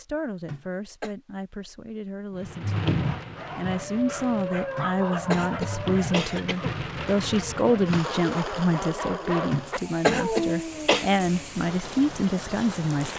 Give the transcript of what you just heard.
startled at first, but I persuaded her to listen to me, and I soon saw that I was not displeasing to her, though she scolded me gently for my disobedience to my master, and my deceit in disguising myself.